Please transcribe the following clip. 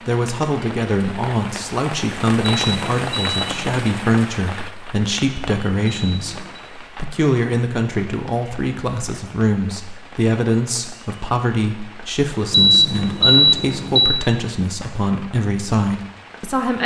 There was huddled together an odd, slouchy combination of articles of shabby furniture and cheap decorations, peculiar in the country to all three classes of rooms, the evidence of poverty, shiftlessness, and untasteful pretentiousness upon every side. I saw him